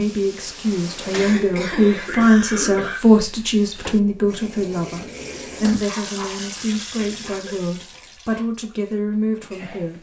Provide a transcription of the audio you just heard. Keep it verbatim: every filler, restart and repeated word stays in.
may be excused a young girl who finds herself forced to choose between the guilt of her lover and that of a man esteemed great by the world, but altogether removed from her.